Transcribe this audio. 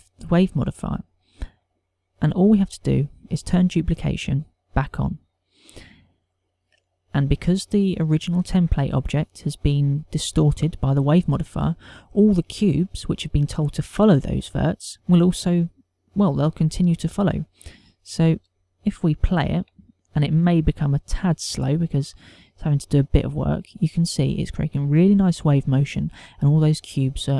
wave modifier. And all we have to do is turn duplication back on. And because the original template object has been distorted by the wave modifier, all the cubes which have been told to follow those verts will also, well, they'll continue to follow. So if we play it, and it may become a tad slow because it's having to do a bit of work, you can see it's creating really nice wave motion, and all those cubes are